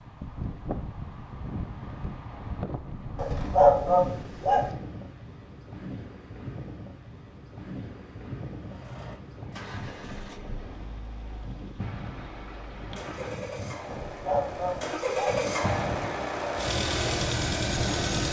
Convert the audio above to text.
(no speech)